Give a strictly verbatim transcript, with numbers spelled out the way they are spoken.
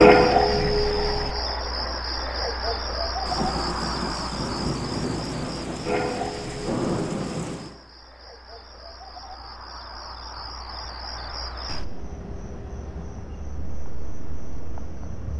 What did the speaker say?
(no speech)